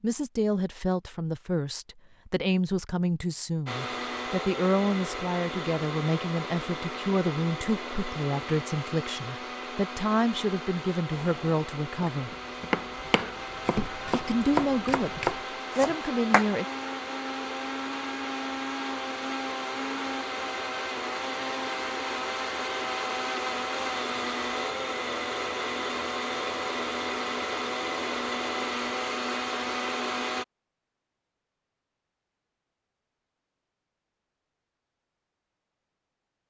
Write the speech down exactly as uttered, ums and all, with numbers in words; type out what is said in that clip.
Missus Dale had felt from the first that Ames was coming too soon, that the Earl and the Squire together were making an effort to cure the wound too quickly after its infliction, that time should have been given to her girl to recover. He can do no good. Let him come in here and...